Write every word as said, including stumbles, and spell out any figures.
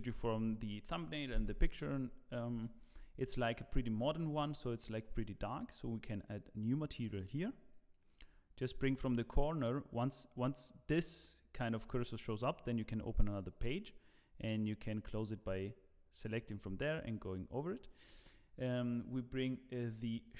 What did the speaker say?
from the thumbnail and the picture, um, it's like a pretty modern one, so it's like pretty dark. So we can add new material here. Just bring from the corner. Once once this kind of cursor shows up, then you can open another page, and you can close it by selecting from there and going over it. Um, we bring uh, the